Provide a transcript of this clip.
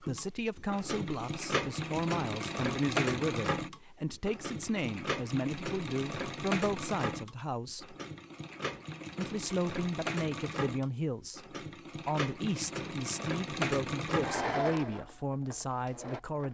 The city of Council Bluffs is 4 miles from the Missouri River and takes its name, as many people do, from both sides of the house. Gently sloping but naked Libyan hills. On the east, the steep, broken cliffs of Arabia form the sides of the corridor